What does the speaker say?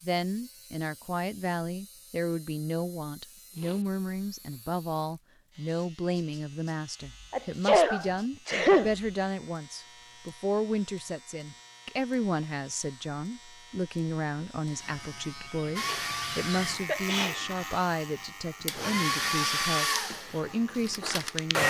Then, in our quiet valley, there would be no want, no murmurings, and above all, no blaming of the master. If it must be done, better done at once, before winter sets in. Everyone has, said John, looking around on his apple-cheeked boys. It must have been a sharp eye that detected any decrease of health or increase of suffering there.